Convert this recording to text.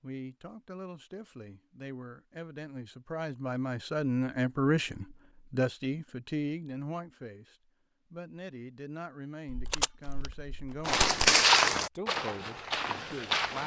We talked a little stiffly. They were evidently surprised by my sudden apparition, dusty, fatigued, and white-faced. But Nettie did not remain to keep the conversation going. Still folded, with good